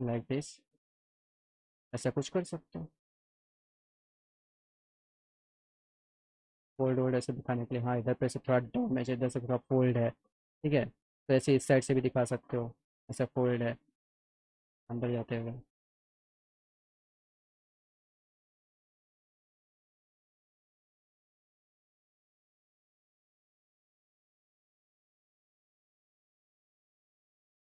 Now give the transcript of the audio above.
Like this, ऐसा कुछ कर सकते हो फोल्ड वोल्ड ऐसे दिखाने के लिए। हाँ इधर पे से थोड़ा डैमेज है, इधर से थोड़ा फोल्ड है, ठीक है। तो ऐसे इस साइड से भी दिखा सकते हो, ऐसा फोल्ड है अंदर जाते हुए।